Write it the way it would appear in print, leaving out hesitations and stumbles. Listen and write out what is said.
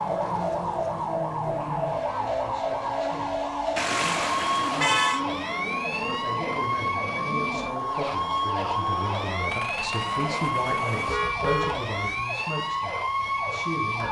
So freeze you right on it, close it away from the smokestack, assuming that